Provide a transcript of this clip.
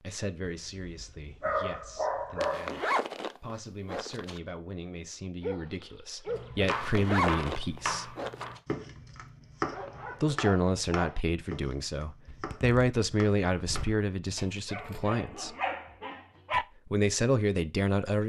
I said very seriously, yes, and added, possibly my certainty about winning may seem to you ridiculous, yet pray leave me in peace. Those journalists are not paid for doing so. They write thus merely out of a spirit of a disinterested compliance. When they settle here, they dare not utter